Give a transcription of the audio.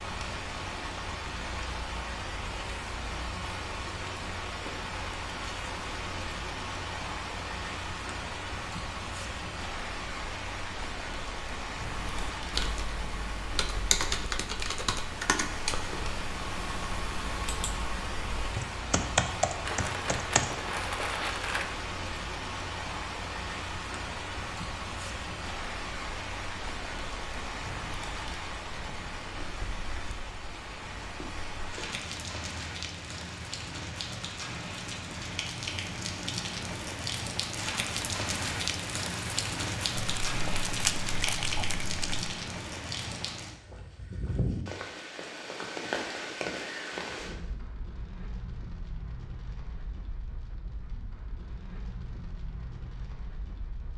(no speech)